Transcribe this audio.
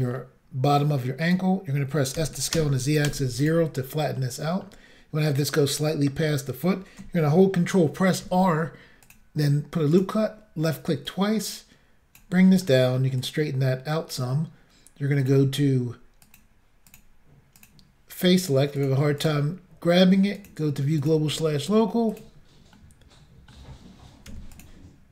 your bottom of your ankle. You're going to press S to scale on the Z-axis 0 to flatten this out. You're going to have this go slightly past the foot. You're going to hold Control, press R, then put a loop cut, left click twice, bring this down. You can straighten that out some. You're going to go to Face Select. If you have a hard time grabbing it, go to View Global /Local.